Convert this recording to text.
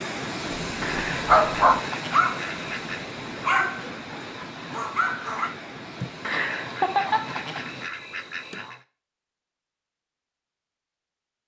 (no speech)